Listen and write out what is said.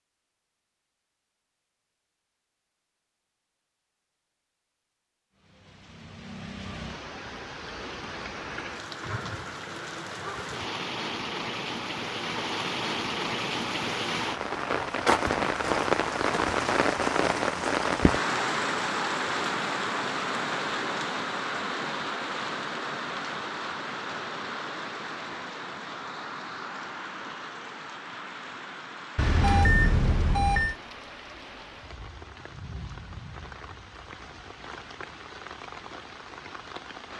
(no speech)